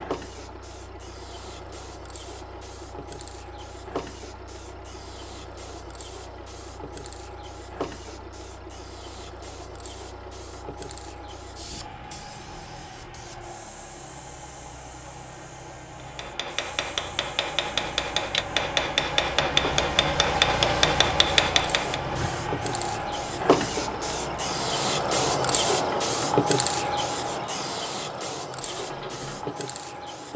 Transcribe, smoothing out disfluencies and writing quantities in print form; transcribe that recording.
(no speech)